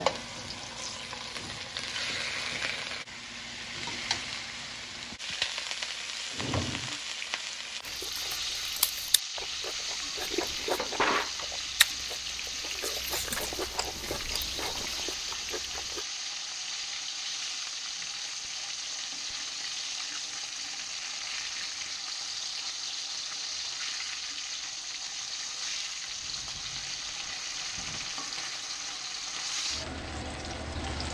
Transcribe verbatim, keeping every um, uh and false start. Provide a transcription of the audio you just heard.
(no speech)